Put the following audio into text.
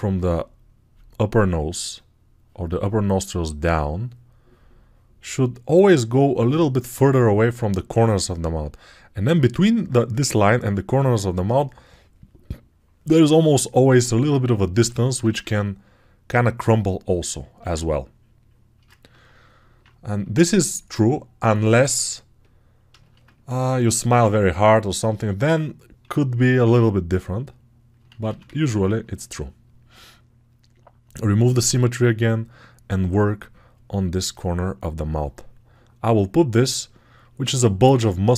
from the upper nose or the upper nostrils down should always go a little bit further away from the corners of the mouth. And then between this line and the corners of the mouth, there's almost always a little bit of a distance which can kind of crumble also as well. And this is true unless you smile very hard or something, then could be a little bit different, but usually it's true. Remove the symmetry again and work on this corner of the mouth. I will put this, which is a bulge of muscle